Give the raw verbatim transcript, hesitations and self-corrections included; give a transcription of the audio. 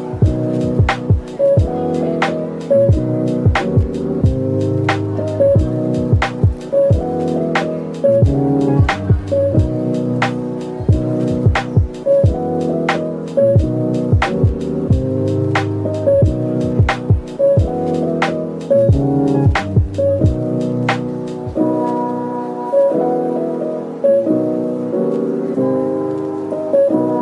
(no speech)